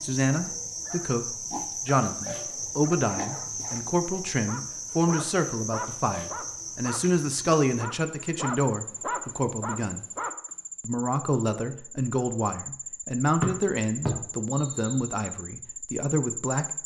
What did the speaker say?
Susanna, the cook, Jonathan, Obadiah, and Corporal Trim formed a circle about the fire, and as soon as the scullion had shut the kitchen door, the corporal begun. Morocco leather and gold wire, and mounted at their ends, the one of them with ivory, the other with black